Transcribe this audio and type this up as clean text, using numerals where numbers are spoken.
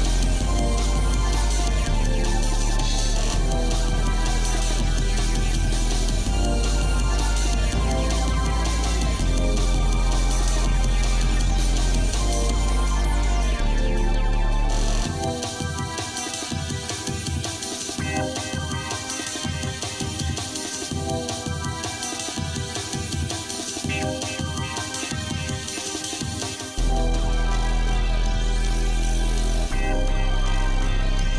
(no speech)